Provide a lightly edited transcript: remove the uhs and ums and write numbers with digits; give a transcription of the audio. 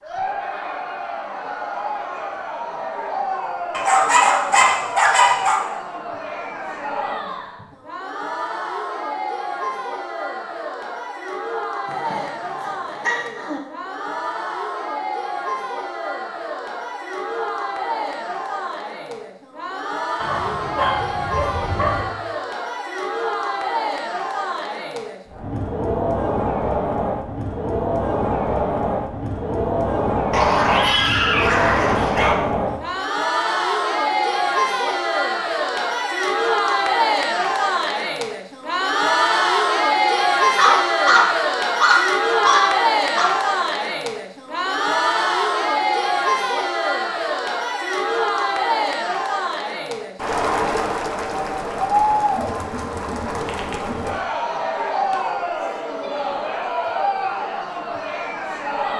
(no speech)